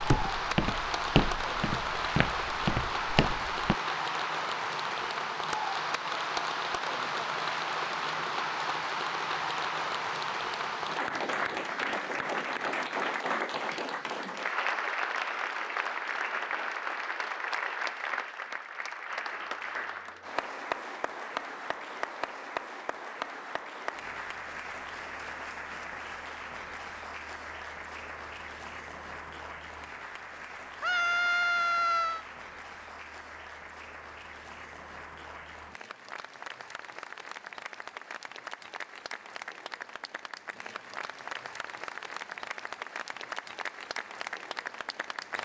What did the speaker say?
(no speech)